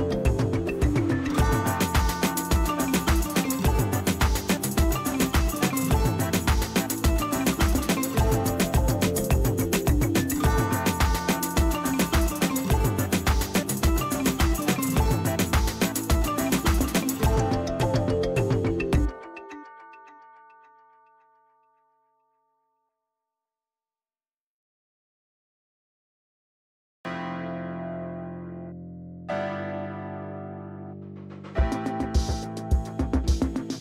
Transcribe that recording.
(no speech)